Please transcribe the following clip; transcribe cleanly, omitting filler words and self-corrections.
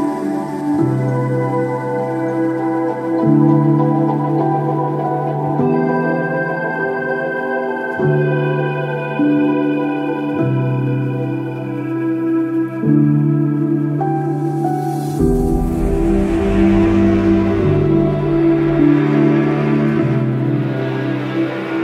(no speech)